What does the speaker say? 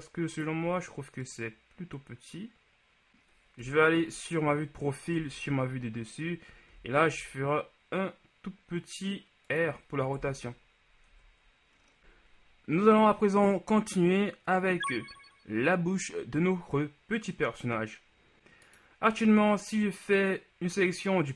Parce que selon moi, je trouve que c'est plutôt petit. Je vais aller sur ma vue de profil, sur ma vue de dessus. Et là, je ferai un tout petit R pour la rotation. Nous allons à présent continuer avec la bouche de notre petit personnage. Actuellement, si je fais une sélection du